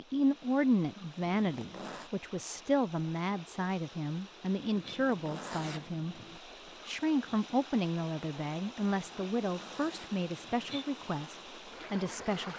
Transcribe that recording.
inordinate vanity, which was still the mad side of him and the incurable side of him, shrank from opening the leather bag unless the widow first made a special request and a special